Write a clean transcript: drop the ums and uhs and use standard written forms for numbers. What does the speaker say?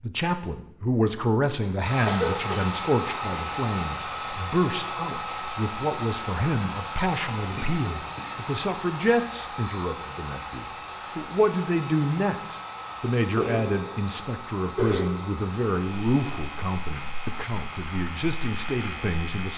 The chaplain, who was caressing the hand which had been scorched by the flames, burst out with what was for him a passionate appeal. "But the suffragettes," interrupted the nephew. "What did they do next?" The major added, "Inspector of prisons," with a very rueful countenance. Account of the existing state of things in the